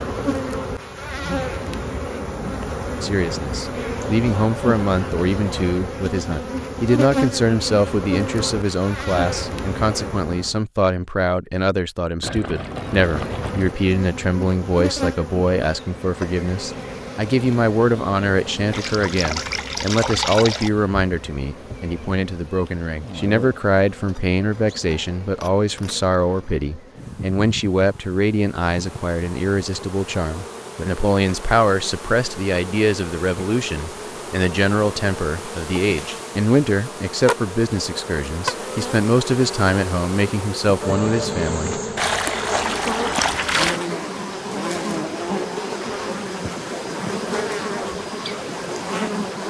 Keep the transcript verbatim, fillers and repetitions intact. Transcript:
seriousness, leaving home for a month or even two with his hunt. He did not concern himself with the interests of his own class, and consequently some thought him proud and others thought him stupid. Never, he repeated in a trembling voice like a boy asking for forgiveness. I give you my word of honor it shan't occur again, and let this always be a reminder to me, and he pointed to the broken ring. She never cried from pain or vexation, but always from sorrow or pity, and when she wept, her radiant eyes acquired an irresistible charm. But Napoleon's power suppressed the ideas of the revolution and the general temper of the age. In winter, except for business excursions, he spent most of his time at home making himself one with his family.